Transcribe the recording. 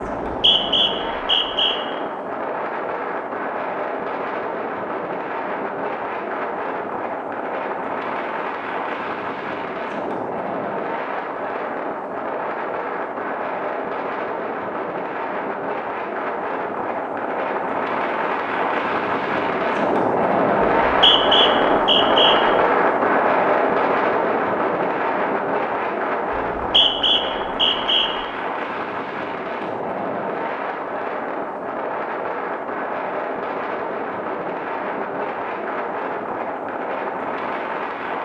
(no speech)